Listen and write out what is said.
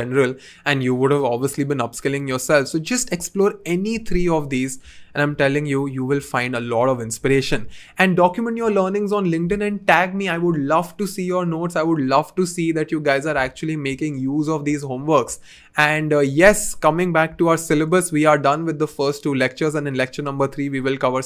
general, and you would have obviously been upskilling yourself. So just explore any 3 of these, and I'm telling you, you will find a lot of inspiration. And document your learnings on LinkedIn and tag me. I would love to see your notes. I would love to see that you guys are actually making use of these homeworks. And yes, coming back to our syllabus, we are done with the first 2 lectures, and in lecture number 3 we will cover